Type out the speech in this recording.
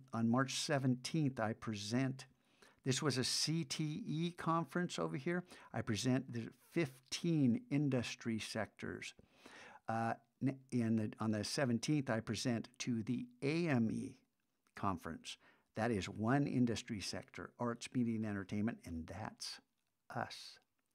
on March 17th, I present. This was a CTE conference over here. I present the 15 industry sectors. On the 17th, I present to the AME conference. That is one industry sector, arts, media, and entertainment, and that's us.